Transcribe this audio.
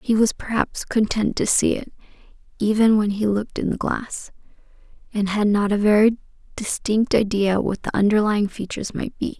He was perhaps content to see it, even when he looked in the glass, and had not a very distinct idea what the underlying features might be.